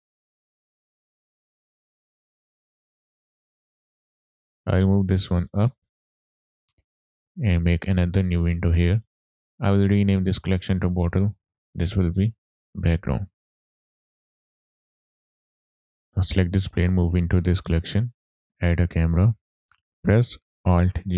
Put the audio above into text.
I'll move this one up and make another new window here. I will rename this collection to bottle. This will be background. Now select this plane, move into this collection, add a camera, press Alt G